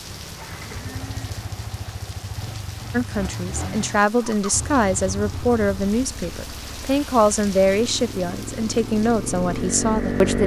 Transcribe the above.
countries and traveled in disguise as a reporter of the newspaper, paying calls on various shipyards and taking notes on what he saw there, which the